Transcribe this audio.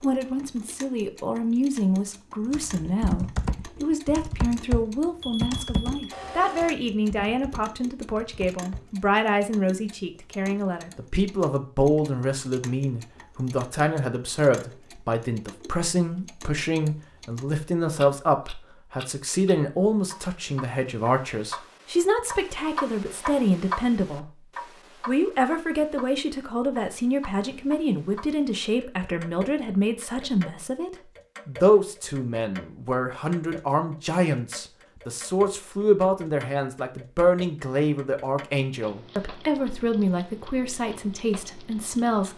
What had once been silly or amusing was gruesome now. It was death peering through a willful mask of life. That very evening, Diana popped into the porch gable, bright-eyed and rosy-cheeked, carrying a letter. The people of a bold and resolute mien, whom D'Artagnan had observed, by dint of pressing, pushing, and lifting themselves up, had succeeded in almost touching the hedge of archers. She's not spectacular, but steady and dependable. Will you ever forget the way she took hold of that senior pageant committee and whipped it into shape after Mildred had made such a mess of it? Those two men were 100-armed giants. The swords flew about in their hands like the burning glaive of the archangel. Ever thrilled me like the queer sights and tastes and smells